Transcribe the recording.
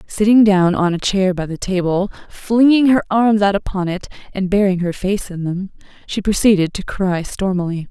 sitting down on a chair by the table, flinging her arms out upon it, and burying her face in them, she proceeded to cry stormily.